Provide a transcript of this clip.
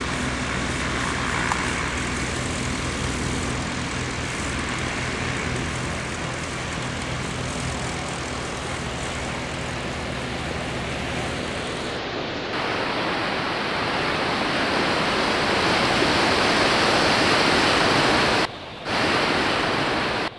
(no speech)